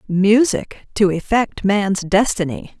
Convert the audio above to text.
Music to effect man's destiny.